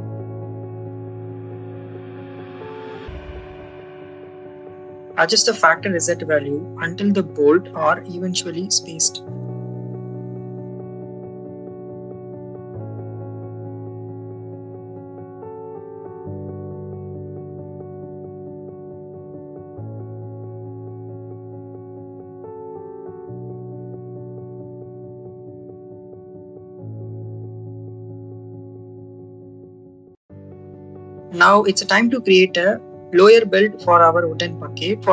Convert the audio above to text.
Adjust the factor reset value until the bolt are eventually spaced. Now it's time to create a lower belt for our wooden bucket.